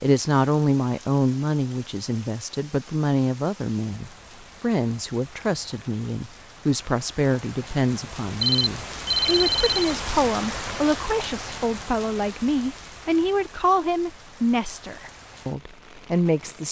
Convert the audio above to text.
It is not only my own money which is invested, but the money of other men, friends who have trusted me and whose prosperity depends upon me." He would put in his poem a loquacious old fellow like me, and he would call him Nestor, and makes the